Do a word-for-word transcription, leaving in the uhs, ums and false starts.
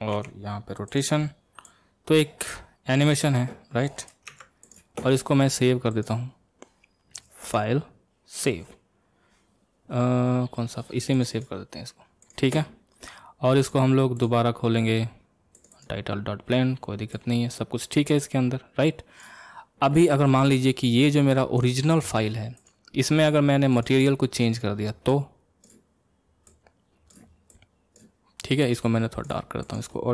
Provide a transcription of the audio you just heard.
और यहाँ पे रोटेशन। तो एक एनिमेशन है राइट, और इसको मैं सेव कर देता हूँ, फाइल सेव, आ, कौन सा, इसी में सेव कर देते हैं इसको, ठीक है। और इसको हम लोग दोबारा खोलेंगे, टाइटल डॉट प्लेन, कोई दिक्कत नहीं है, सब कुछ ठीक है इसके अंदर राइट। अभी अगर मान लीजिए कि ये जो मेरा ओरिजिनल फाइल है, इसमें अगर मैंने मटेरियल को चेंज कर दिया तो ठीक है, इसको मैंने थोड़ा डार्क करता हूँ इसको, और